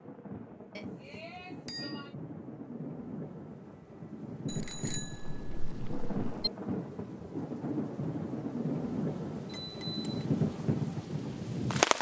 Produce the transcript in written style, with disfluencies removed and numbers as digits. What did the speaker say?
(no speech)